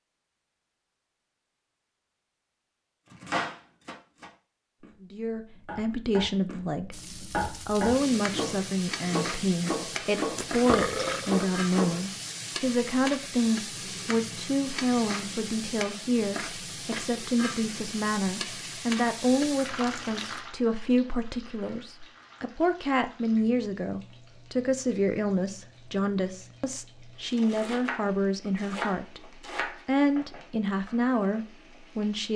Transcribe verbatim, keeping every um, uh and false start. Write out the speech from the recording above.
Dear amputation of the leg. Although in much suffering and pain, it bore it without a murmur. His account of things was too harrowing for detail here, except in the briefest manner, and that only with reference to a few particulars. A poor cat many years ago took a severe illness, jaundice, as she never harbors in her heart, and in half an hour, when she